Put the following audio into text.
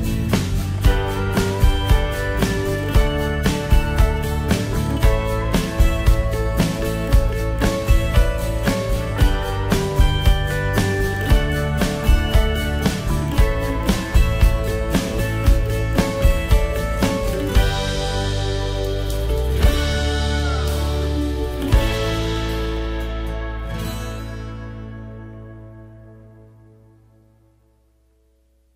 (no speech)